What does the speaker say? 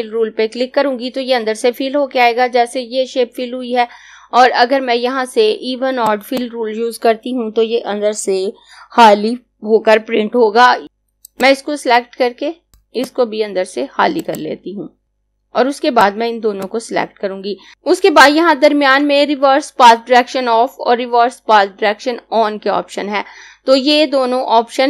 Rule पे click करूंगी तो ये अंदर से फिल होके आएगा जैसे ये शेप फिल हुई है। और अगर मैं यहाँ से even odd fill rule use करती हूँ तो ये अंदर से खाली होकर प्रिंट होगा। मैं इसको सिलेक्ट करके इसको भी अंदर से खाली कर लेती हूँ और उसके बाद मैं इन दोनों को सिलेक्ट करूंगी। उसके बाद यहाँ दरमियान में रिवर्स पाथ डायरेक्शन ऑफ और रिवर्स पाथ डायरेक्शन ऑन के ऑप्शन है, तो ये दोनों ऑप्शन